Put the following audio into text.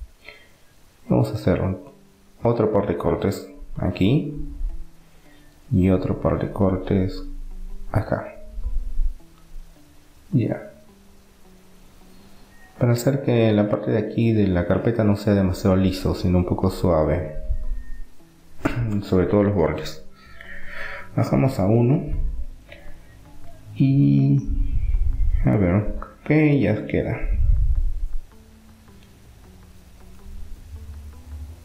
Vamos a hacer otro par de cortes aquí y otro par de cortes acá. Ya. Para hacer que la parte de aquí de la carpeta no sea demasiado liso, sino un poco suave, sobre todo los bordes. Bajamos a 1 y a ver, que ya queda.